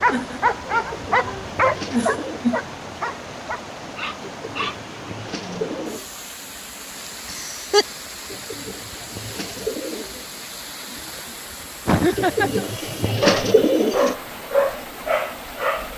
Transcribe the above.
(no speech)